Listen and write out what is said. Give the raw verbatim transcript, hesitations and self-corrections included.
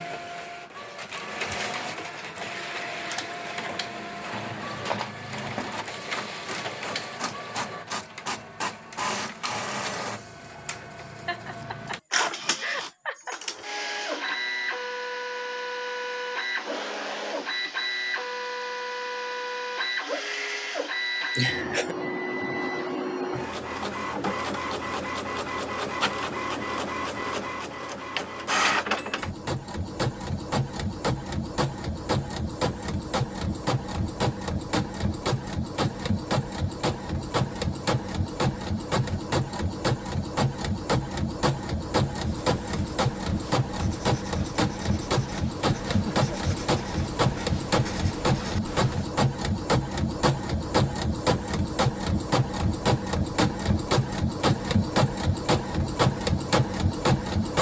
(no speech)